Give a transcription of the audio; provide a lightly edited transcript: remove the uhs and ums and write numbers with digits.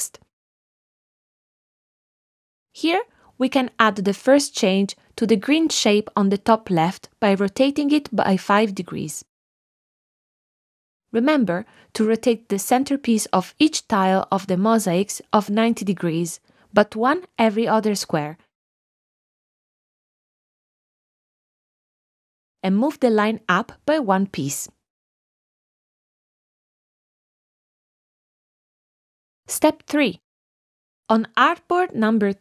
Here, we can add the first change to the green shape on the top left by rotating it by 5 degrees. Remember to rotate the centerpiece of each tile of the mosaics of 90 degrees, but one every other square, and move the line up by 1 piece. Step 3. On artboard number